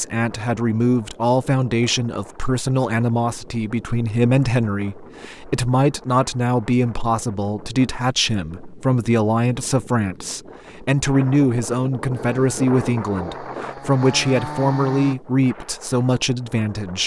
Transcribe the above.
aunt had removed all foundation of personal animosity between him and Henry, it might not now be impossible to detach him from the alliance of France and to renew his own confederacy with England, from which he had formerly reaped so much advantage.